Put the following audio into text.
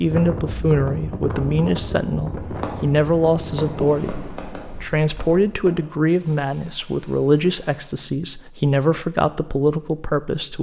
Even to buffoonery with the meanest sentinel, he never lost his authority. Transported to a degree of madness with religious ecstasies, he never forgot the political purpose to